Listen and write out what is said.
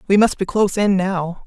We must be close in now.